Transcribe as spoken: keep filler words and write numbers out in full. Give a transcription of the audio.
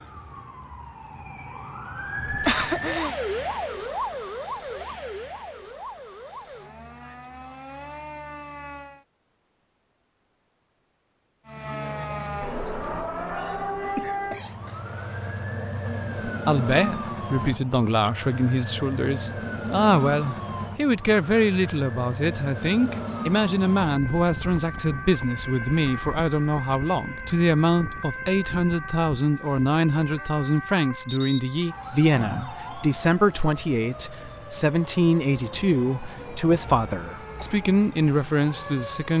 Albert, repeated Danglars, shrugging his shoulders. Ah, well, he would care very little about it, I think. Imagine a man who has transacted business with me for I don't know how long, to the amount of eight hundred thousand or nine hundred thousand francs during the year. Vienna, December twenty-eighth, seventeen eighty-two, to his father. Speaking in reference to the second